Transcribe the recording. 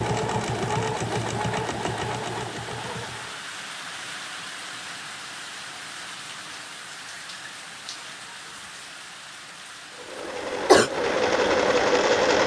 (no speech)